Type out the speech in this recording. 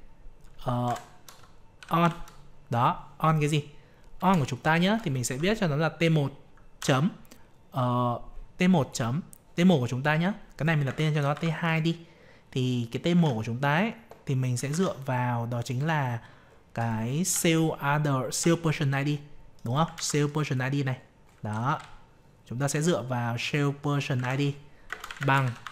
on. Đó, on cái gì? On của chúng ta nhá, thì mình sẽ viết cho nó là T1 chấm T1 chấm T1 của chúng ta nhá. Cái này mình đặt tên cho nó là T2 đi. Thì cái T1 của chúng ta ấy thì mình sẽ dựa vào đó chính là cái sale person ID, đúng không? Sale person ID này. Đó. Chúng ta sẽ dựa vào sale person ID bằng